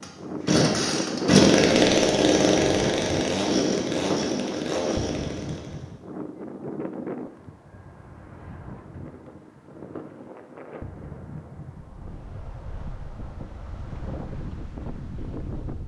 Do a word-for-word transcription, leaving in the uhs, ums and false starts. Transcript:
(no speech)